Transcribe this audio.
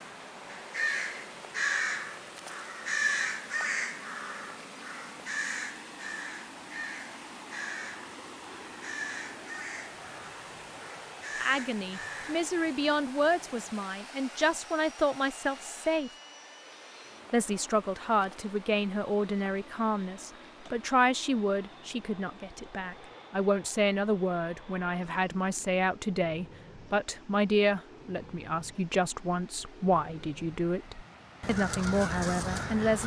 Agony, misery beyond words was mine, and just when I thought myself safe. Leslie struggled hard to regain her ordinary calmness, but try as she would, she could not get it back. I won't say another word when I have had my say out today, but, my dear, let me ask you just once, why did you do it? I said nothing more, however, and Leslie